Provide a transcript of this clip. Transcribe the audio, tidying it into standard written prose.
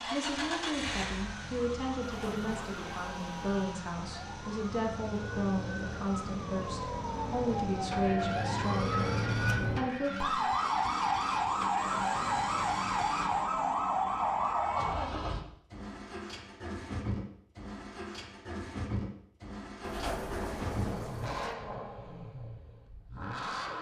Mrs. Mercury Putnam, who attended to the domestic economy of Burling's house, was a deaf old crone with a constant thirst, only to be assuaged by strong drink.